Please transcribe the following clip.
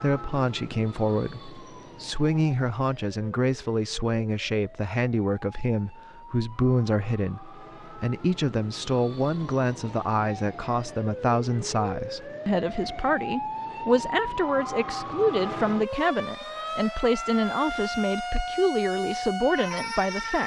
Thereupon she came forward, swinging her haunches and gracefully swaying a shape the handiwork of him whose boons are hidden, and each of them stole one glance of the eyes that cost them 1,000 sighs. The head of his party was afterwards excluded from the cabinet and placed in an office made peculiarly subordinate by the fact